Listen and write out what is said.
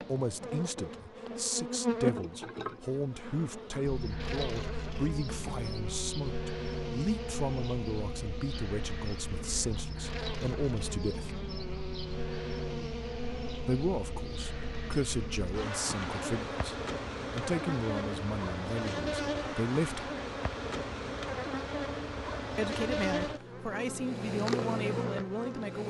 Almost instantly, 6 devils, horned, hoofed-tailed and clawed, breathing fire and smoke, leaped from among the rocks and beat the wretched goldsmith senseless and almost to death. They were, of course, Cursed Joe and some confederates, and taking Morano's money and valuables, they left him. Educated manner, for I seemed to be the only one able and willing to make a